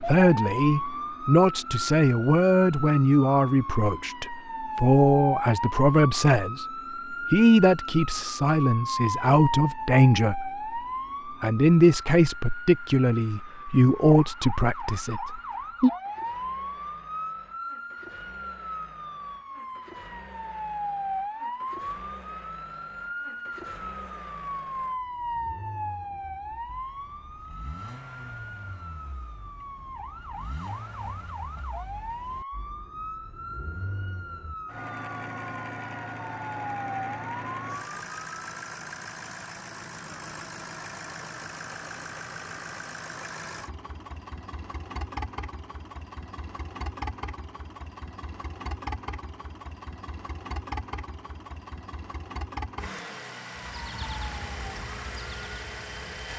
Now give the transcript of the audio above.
Thirdly, not to say a word when you are reproached, for, as the proverb says, he that keeps silence is out of danger, and in this case particularly you ought to practice it.